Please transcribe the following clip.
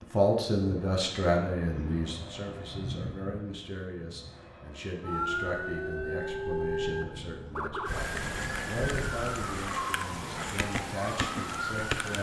Faults in the dust strata in these surfaces are very mysterious and should be instructive in the explanation of certain dust patterns.